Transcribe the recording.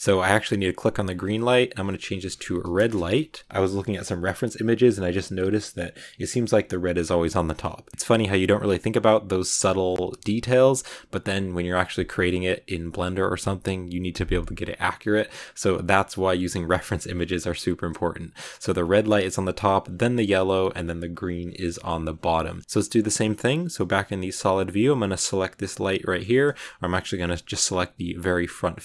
So I actually need to click on the green light. I'm going to change this to a red light. I was looking at some reference images and I just noticed that it seems like the red is always on the top. It's funny how you don't really think about those subtle details, but then when you're actually creating it in Blender or something, you need to be able to get it accurate. So that's why using reference images are super important. So the red light is on the top, then the yellow, and then the green is on the bottom. So let's do the same thing. So back in the solid view, I'm going to select this light right here, or I'm actually going to just select the very front